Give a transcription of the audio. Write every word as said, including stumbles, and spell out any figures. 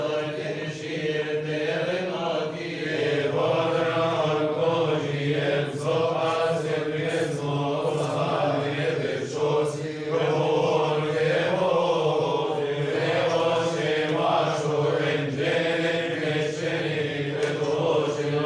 (no speech)